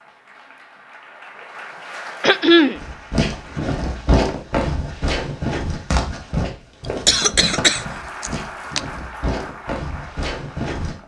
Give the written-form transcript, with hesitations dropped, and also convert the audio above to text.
(no speech)